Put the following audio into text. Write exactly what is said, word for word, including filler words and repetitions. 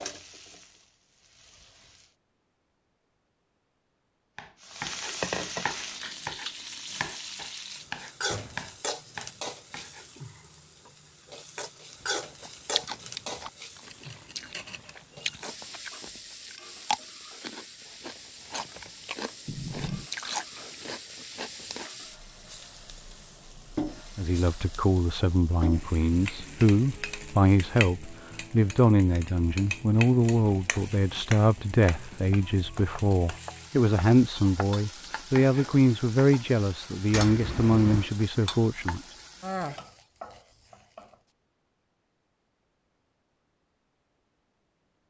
As he loved to call the seven blind queens, who, by his help, lived on in their dungeon when all the world thought they had starved to death ages before. It was a handsome boy, but the other queens were very jealous that the youngest among them should be so fortunate. Ah.